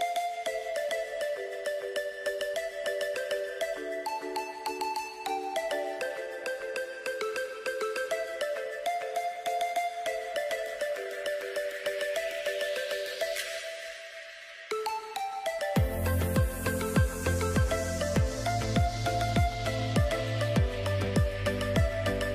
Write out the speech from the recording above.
(no speech)